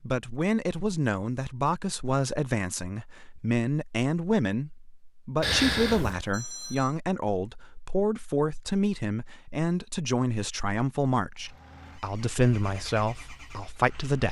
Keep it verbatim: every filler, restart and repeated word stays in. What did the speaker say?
But when it was known that Bacchus was advancing, men and women, but chiefly the latter, young and old, poured forth to meet him and to join his triumphal march. I'll defend myself. I'll fight to the death.